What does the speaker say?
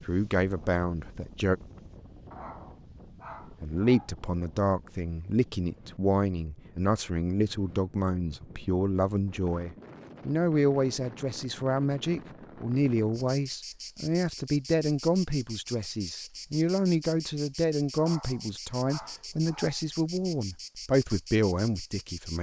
Prue gave a bound that jerked and leaped upon the dark thing, licking it, whining and uttering little dog moans of pure love and joy. You know we always had dresses for our magic, or nearly always, and they have to be dead and gone people's dresses. And you'll only go to the dead and gone people's time when the dresses were worn. Both with Bill and with Dickie for me.